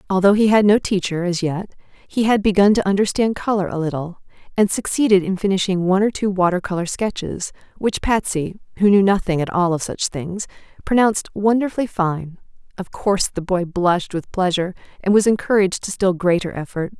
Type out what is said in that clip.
Although he had no teacher as yet, he had begun to understand color a little, and succeeded in finishing 1 or 2 watercolor sketches, which Patsy, who knew nothing at all of such things, pronounced wonderfully fine. Of course the boy blushed with pleasure and was encouraged to still greater effort.